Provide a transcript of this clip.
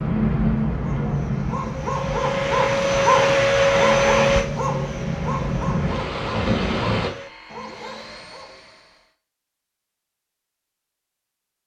(no speech)